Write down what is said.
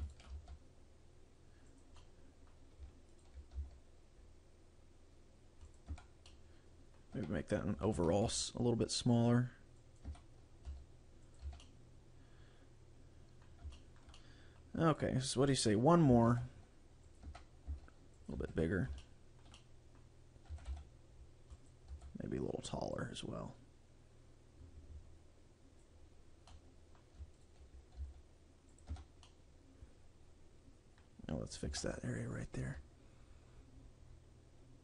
Maybe make that an overall a little bit smaller. Okay, so what do you say? One more. A little bit bigger. Maybe a little taller as well. Now let's fix that area right there.